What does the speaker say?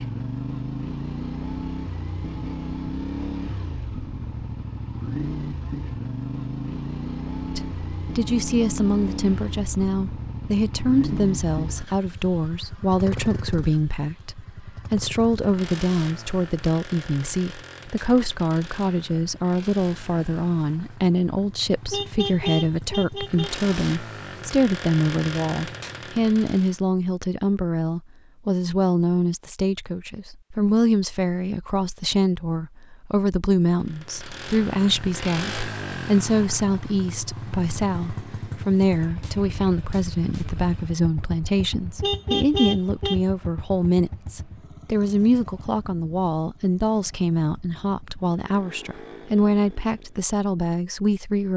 Did you see us among the timber just now?" They had turned themselves out of doors while their trunks were being packed, and strolled over the downs toward the dull evening sea. The Coast Guard cottages are a little farther on, and an old ship's figurehead of a Turk in a turban stared at them over the wall. Him and his long-hilted umbrella was as well known as the stagecoaches. From Williams Ferry across the Shantor, over the Blue Mountains, through Ashby's Gap, and so southeast by south from there till we found the President at the back of his own plantations. The Indian looked me over whole minutes. There was a musical clock on the wall, and dolls came out and hopped while the hour struck. And when I'd packed the saddlebags, we three